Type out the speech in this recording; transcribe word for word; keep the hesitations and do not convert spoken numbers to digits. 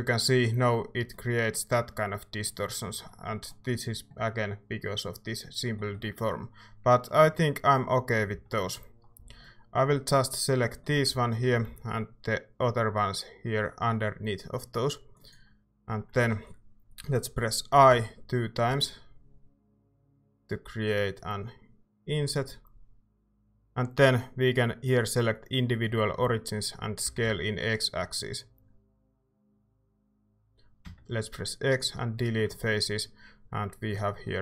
You can see now it creates that kind of distortions, and this is again because of this simple deform. But I think I'm okay with those. I will just select this one here and the other ones here underneath of those. And then let's press I two times to create an inset. And then we can here select individual origins and scale in x-axis. Let's press X and delete faces, and we have here